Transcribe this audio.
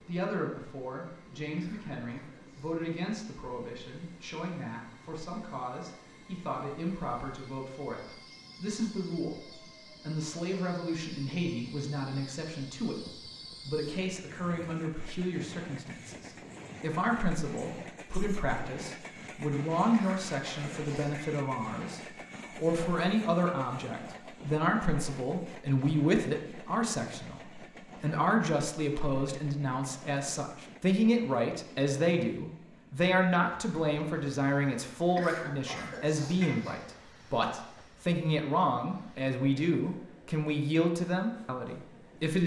The other of the four, James McHenry, voted against the prohibition, showing that, for some cause, he thought it improper to vote for it. This is the rule, and the slave revolution in Haiti was not an exception to it, but a case occurring under peculiar circumstances. If our principle, put in practice, would wrong your section for the benefit of ours, or for any other object, then our principle, and we with it, are sectional, and are justly opposed and denounced as such. Thinking it right, as they do, they are not to blame for desiring its full recognition as being right, but, thinking it wrong, as we do, can we yield to them? If it